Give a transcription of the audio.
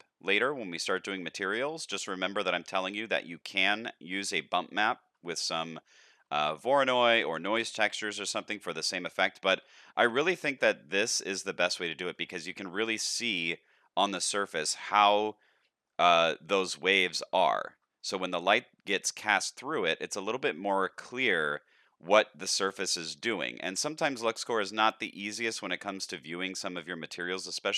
Later, when we start doing materials, just remember that I'm telling you that you can use a bump map with some Voronoi or noise textures or something for the same effect, but I really think that this is the best way to do it because you can really see on the surface how those waves are. So when the light gets cast through it, it's a little bit more clear what the surface is doing. And sometimes LuxCore is not the easiest when it comes to viewing some of your materials, especially